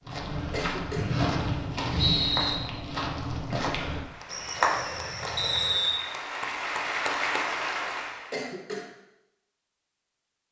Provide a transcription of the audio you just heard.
(no speech)